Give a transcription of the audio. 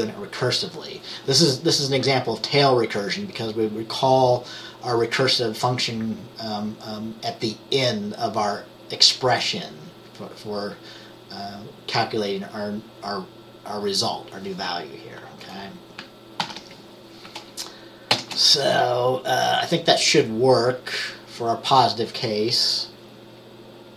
recursively. This is an example of tail recursion because we would call our recursive function at the end of our expression for calculating our result, our new value here. Okay. So I think that should work for our positive case.